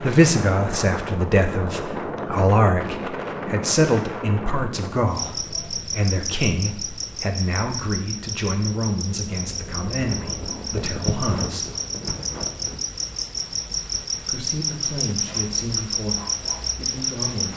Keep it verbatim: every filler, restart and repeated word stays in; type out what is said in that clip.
The Visigoths, after the death of Alaric, had settled in parts of Gaul, and their king had now agreed to join the Romans against the common enemy, the terrible Huns. Perceived the flame she had seen before. It moved onward,